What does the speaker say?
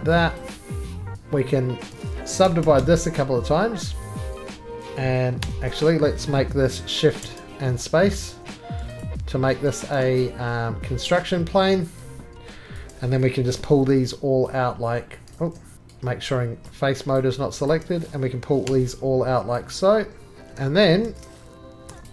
that. We can subdivide this a couple of times. And actually, let's make this shift and space to make this a construction plane. And then we can just pull these all out like, oh, make sure face mode is not selected, and we can pull these all out like so. And then